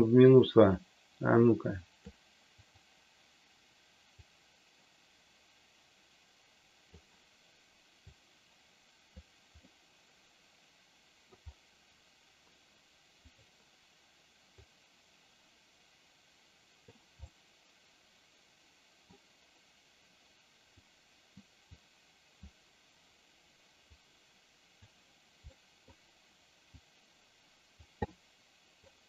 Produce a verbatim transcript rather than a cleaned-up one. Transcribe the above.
в минуса. А ну-ка.